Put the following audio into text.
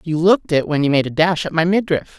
You looked it when you made a dash at my midriff.